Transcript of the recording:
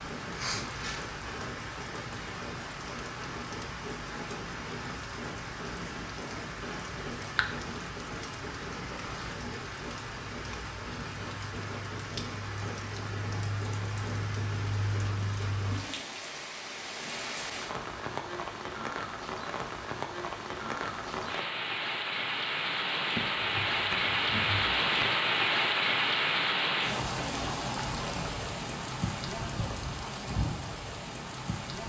(no speech)